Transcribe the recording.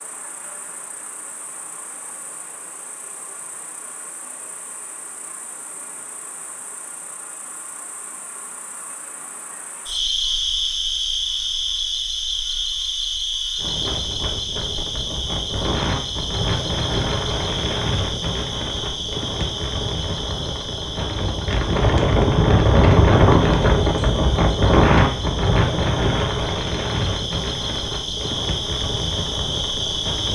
(no speech)